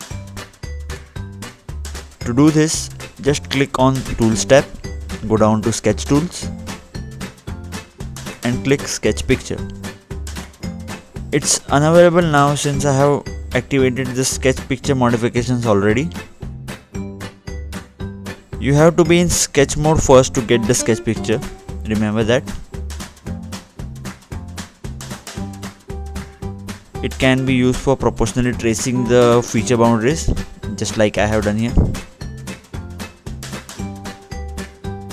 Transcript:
To do this, just click on Tools tab, go down to Sketch Tools and click Sketch Picture. It's unavailable now since I have activated the Sketch Picture modifications already. You have to be in sketch mode first to get the sketch picture, remember that. It can be used for proportionally tracing the feature boundaries, just like I have done here.